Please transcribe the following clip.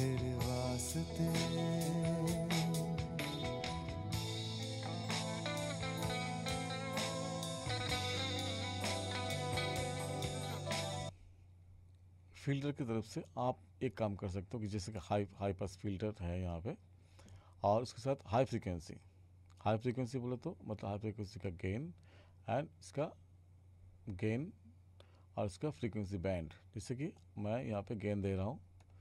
तेरे वास्ते फिल्टर की तरफ से आप एक काम कर सकते हो कि जैसे कि हाई पास फिल्टर है यहाँ पे, और उसके साथ हाई फ्रीक्वेंसी बोले तो मतलब हाई फ्रीक्वेंसी का गेन एंड इसका गेन और इसका फ्रीक्वेंसी बैंड। जैसे कि मैं यहाँ पे गेन दे रहा हूँ